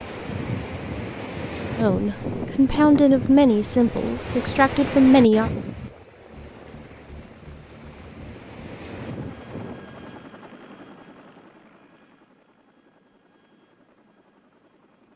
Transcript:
Tone, compounded of many simples, extracted from many